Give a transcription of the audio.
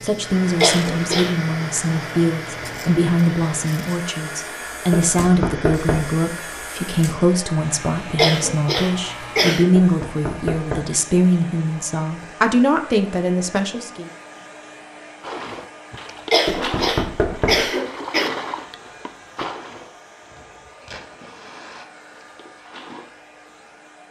Such things are sometimes hidden among the sunny fields and behind the blossoming orchards, and the sound of the gurgling brook, if you came close to one spot behind a small bush, would be mingled for your ear with a despairing human sob. I do not think that in the special scheme.